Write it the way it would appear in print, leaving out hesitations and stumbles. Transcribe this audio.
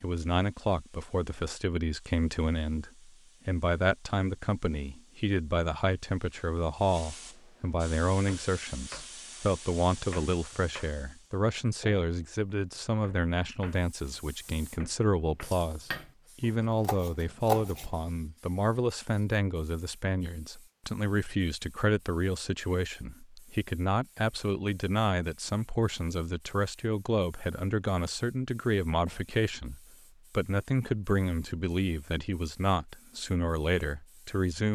It was 9 o'clock before the festivities came to an end, and by that time the company, heated by the high temperature of the hall and by their own exertions, felt the want of a little fresh air. The Russian sailors exhibited some of their national dances which gained considerable applause, even although they followed upon the marvelous fandangos of the Spaniards. Constantly refused to credit the real situation. He could not absolutely deny that some portions of the terrestrial globe had undergone a certain degree of modification, but nothing could bring him to believe that he was not, sooner or later, to resume